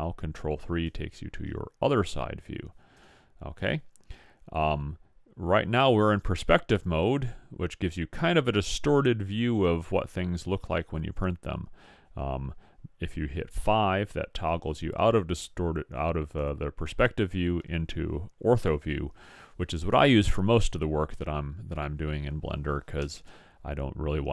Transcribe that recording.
Now Control-3 takes you to your other side view. Okay. Right now we're in perspective mode, which gives you kind of a distorted view of what things look like when you print them. If you hit 5, that toggles you out of the perspective view into ortho view, which is what I use for most of the work that I'm doing in Blender, because I don't really want